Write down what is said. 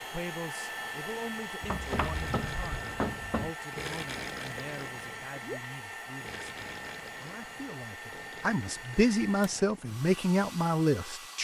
Players able only to enter one at a time, altered the moment when there was a badly needed breathing space. When I feel like it, I must busy myself in making out my list.